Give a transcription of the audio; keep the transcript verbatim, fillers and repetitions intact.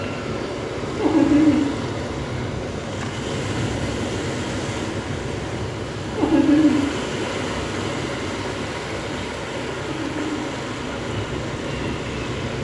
(no speech)